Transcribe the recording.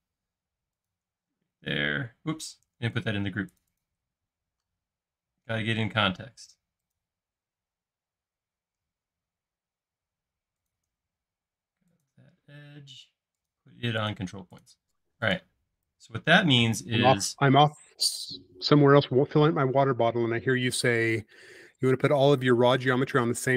There. Oops. Didn't put that in the group. Gotta get in context. That edge. Put it on control points. All right. So what that means is I'm off somewhere else filling up my water bottle, and I hear you say you want to put all of your raw geometry on the same